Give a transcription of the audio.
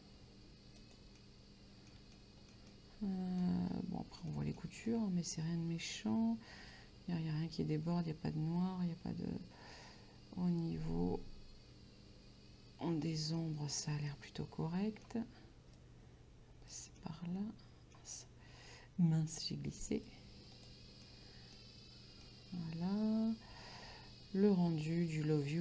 Bon, après on voit les coutures, mais c'est rien de méchant. Il n'y a rien qui déborde, il n'y a pas de noir, il n'y a pas de... Au niveau des ombres, ça a l'air plutôt correct. C'est par là. Mince, j'ai glissé. Voilà. Le rendu du Love You.